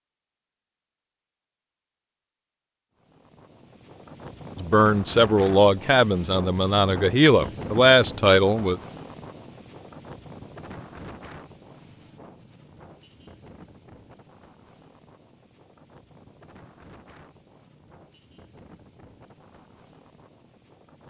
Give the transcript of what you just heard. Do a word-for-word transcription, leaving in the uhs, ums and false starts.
burned several log cabins on the Monongahela. The last title was